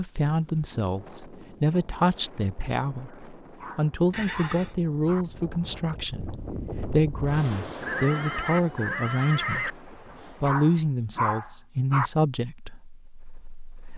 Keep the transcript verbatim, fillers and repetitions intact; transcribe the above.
found themselves never touched their power until they forgot their rules for construction, their grammar, their rhetorical arrangement, by losing themselves in their subject.